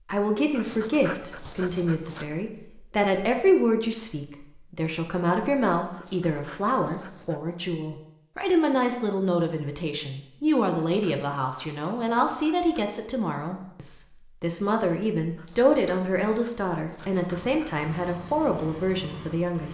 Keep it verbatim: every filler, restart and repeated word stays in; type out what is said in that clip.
"I will give you for gift," continued the Fairy, "that at every word you speak there shall come out of your mouth either a flower or a jewel. Write him a nice little note of invitation. You are the lady of the house, you know, and I'll see that he gets it to morrow." This mother even doted on her eldest daughter, and at the same time had a horrible aversion for the youngest.